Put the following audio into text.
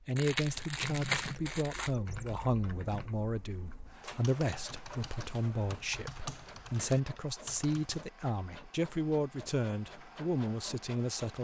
Any against whom charges could be brought home were hung without more ado, and the rest were put on board ship and sent across the sea to the army. Geoffrey Ward returned. A woman was sitting in the settle